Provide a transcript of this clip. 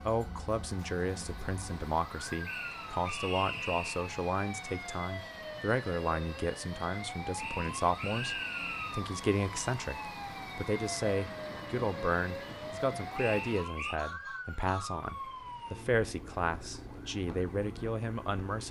Oh, clubs injurious to Princeton democracy. Cost a lot, draw social lines, take time. The regular line you get sometimes from disappointed sophomores. Think he's getting eccentric. But they just say, good old Byrne, he's got some queer ideas in his head, and pass on. The Pharisee class, gee, they ridicule him unmercifully.